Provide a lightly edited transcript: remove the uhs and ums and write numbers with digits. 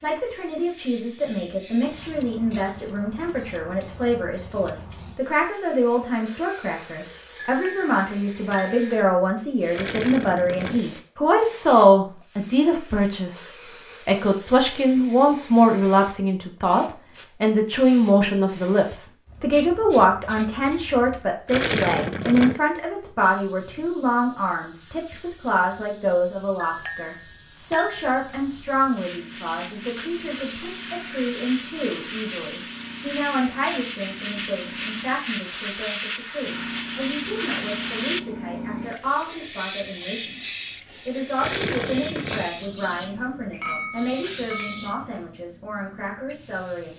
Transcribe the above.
Like the trinity of cheeses that make it, the mixture is eaten best at room temperature when its flavor is fullest. The crackers are the old-time store crackers. Every Vermonter used to buy a big barrel once a year to sit in the buttery and eat. Quite so. A deed of purchase, echoed Plushkin, once more relapsing into thought and the chewing motion of the lips. The Geguba walked on 10 short but thick legs, and in front of its body were 2 long arms, tipped with claws like those of a lobster. So sharp and strong were these claws that the creature could pinch a tree in 2 easily. He now untied the string from his waist and fastened it to the branch of the tree, but he did not wish to lose the kite after all his bother in making it. It is also dipped in a bread with rye and pumpernickel, and may be served in small sandwiches or on crackers, celery, and